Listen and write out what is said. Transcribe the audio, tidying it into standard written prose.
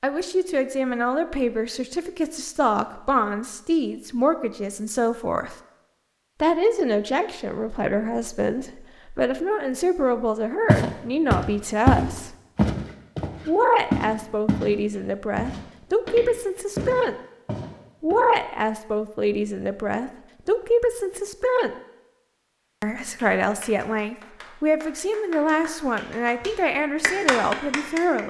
I wish you to examine all their papers, certificates of stock, bonds, deeds, mortgages, and so forth." "That is an objection," replied her husband, "but if not insuperable to her, need not be to us." "What?" asked both ladies in a breath. "Don't keep us in suspense." "What?" asked both ladies in a breath. "Don't keep us in suspense," cried Elsie at length. "We have examined the last one, and I think I understand it all pretty thoroughly.